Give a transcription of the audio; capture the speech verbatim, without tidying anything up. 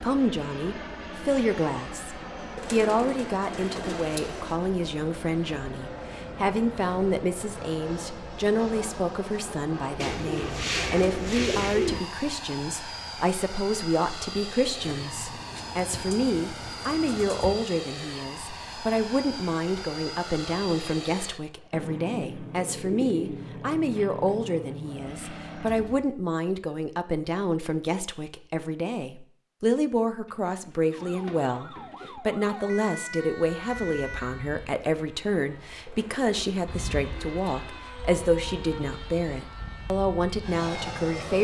Come, Johnny, fill your glass. He had already got into the way of calling his young friend Johnny, having found that Missus Ames generally spoke of her son by that name. And if we are to be Christians, I suppose we ought to be Christians. As for me, I'm a year older than he is, but I wouldn't mind going up and down from Guestwick every day. As for me, I'm a year older than he is, but I wouldn't mind going up and down from Guestwick every day. Lily bore her cross bravely and well, but not the less did it weigh heavily upon her at every turn because she had the strength to walk, as though she did not bear it. Ella wanted now to curry favor